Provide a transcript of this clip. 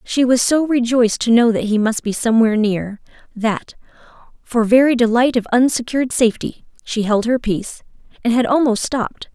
She was so rejoiced to know that he must be somewhere near, that, for very delight of unsecured safety, she held her peace, and had almost stopped,